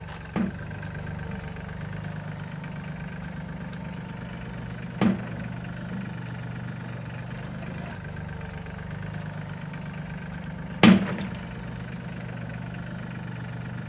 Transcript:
(no speech)